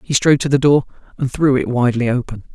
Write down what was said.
He strode to the door and threw it widely open.